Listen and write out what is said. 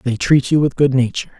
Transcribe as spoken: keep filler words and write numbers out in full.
They treat you with good nature.